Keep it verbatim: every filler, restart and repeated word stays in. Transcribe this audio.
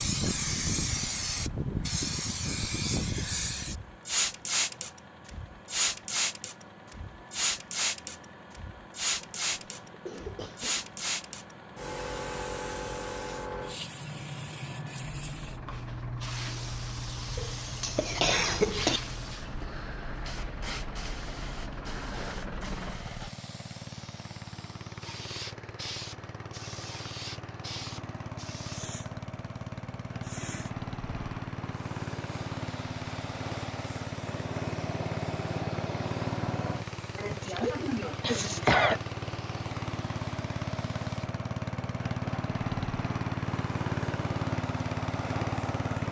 (no speech)